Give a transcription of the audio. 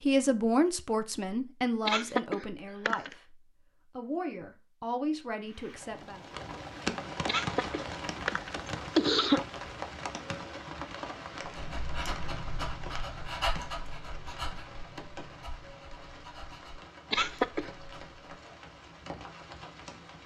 He is a born sportsman and loves an open-air life. A warrior, always ready to accept battle.